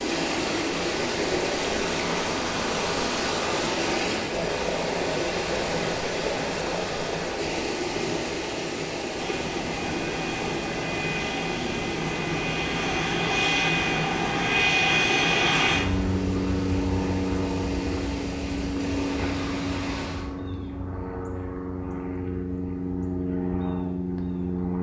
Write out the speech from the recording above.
(no speech)